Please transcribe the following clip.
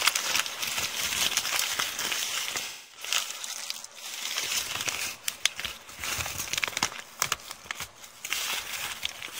(no speech)